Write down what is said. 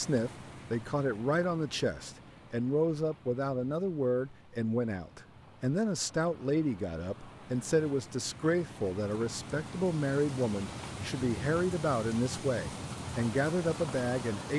sniff, they caught it right on the chest and rose up without another word and went out. And then a stout lady got up and said it was disgraceful that a respectable married woman should be harried about in this way, and gathered up a bag and ate